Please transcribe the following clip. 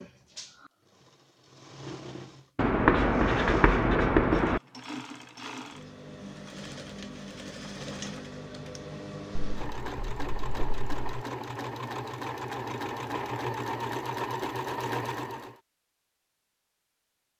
(no speech)